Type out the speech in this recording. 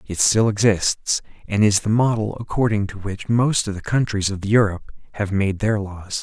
It still exists and is the model according to which most of the countries of Europe have made their laws.